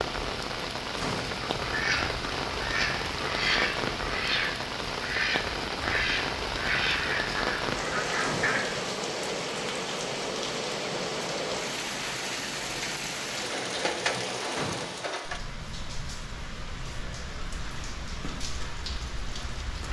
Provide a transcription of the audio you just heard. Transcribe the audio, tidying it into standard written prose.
(no speech)